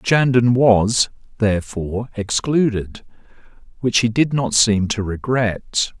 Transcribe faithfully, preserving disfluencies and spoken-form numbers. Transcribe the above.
Jandon was, therefore, excluded, which he did not seem to regret.